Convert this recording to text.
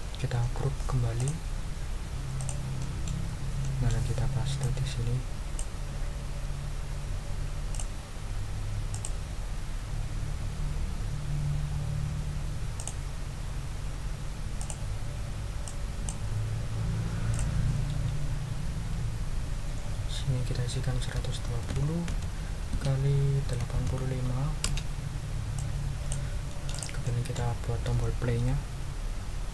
Kita grup kembali, lalu kita paste di sini. Sini kita isikan 120 kali 85. Kemudian kita buat tombol play nya.